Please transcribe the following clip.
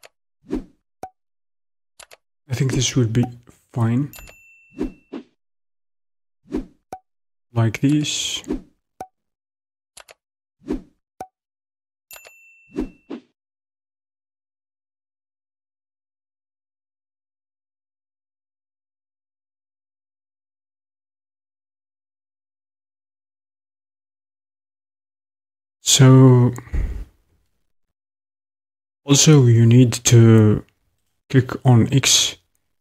I think this would be fine. Like this. So also you need to click on X